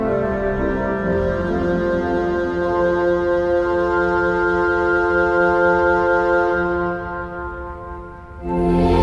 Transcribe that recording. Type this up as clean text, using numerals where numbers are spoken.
(no speech)